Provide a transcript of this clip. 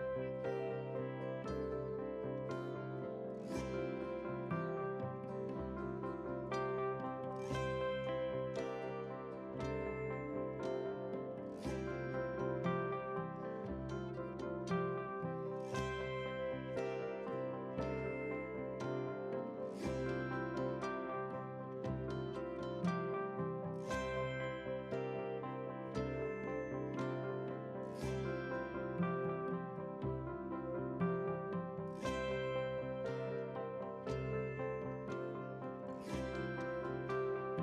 (no speech)